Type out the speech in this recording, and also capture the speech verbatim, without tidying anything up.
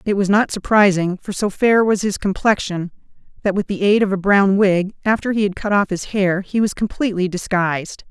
It was not surprising, for so fair was his complexion, that with the aid of a brown wig, after he had cut off his hair, he was completely disguised.